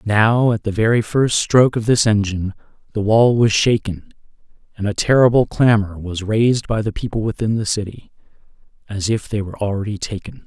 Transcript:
Now, at the very first stroke of this engine, the wall was shaken, and a terrible clamor was raised by the people within the city, as if they were already taken.